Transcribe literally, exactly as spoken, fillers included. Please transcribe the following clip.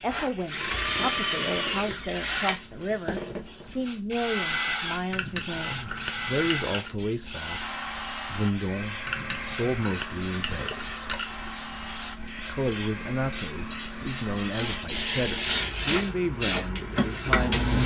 Ethelwyn, opposite where the house there across the river, seemed millions of miles away. There was also a soft Vendome, sold mostly in beds, colored with annatto, is known as white cheddar. Green Bay brand is a fine